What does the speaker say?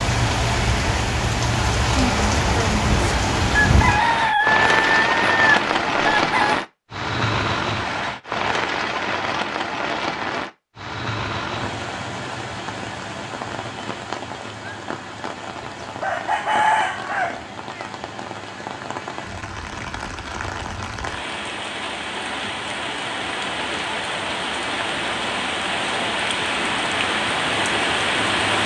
(no speech)